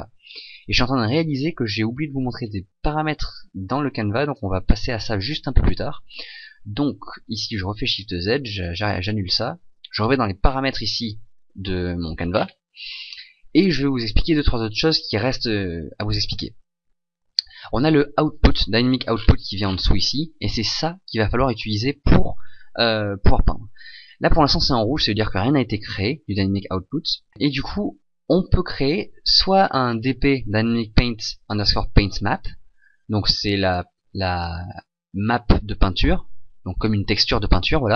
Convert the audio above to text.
Et je suis en train de réaliser que j'ai oublié de vous montrer des paramètres dans le Canva, donc on va passer à ça juste un peu plus tard. Donc ici je refais Shift Z, j'annule ça, je reviens dans les paramètres ici de mon Canva, et je vais vous expliquer 2-3 autres choses qui restent à vous expliquer. On a le output, dynamic output qui vient en dessous ici, et c'est ça qu'il va falloir utiliser pour pouvoir peindre. Là pour l'instant c'est en rouge, ça veut dire que rien n'a été créé du dynamic output, et du coup on peut créer soit un DP dynamic paint underscore paint map, donc c'est la map de peinture, donc comme une texture de peinture, voilà.